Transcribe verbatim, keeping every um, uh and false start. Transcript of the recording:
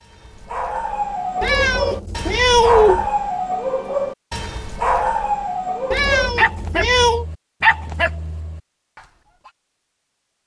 (no speech)